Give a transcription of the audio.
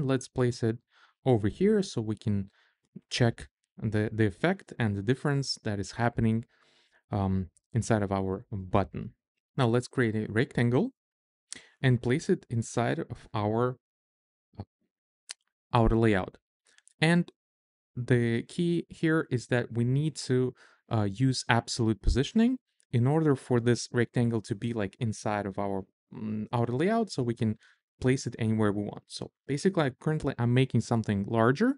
let's place it over here so we can check the effect and the difference that is happening inside of our button. Now let's create a rectangle and place it inside of our outer layout. And the key here is that we need to use absolute positioning in order for this rectangle to be like inside of our outer layout, so we can place it anywhere we want. So basically, currently I'm making something larger,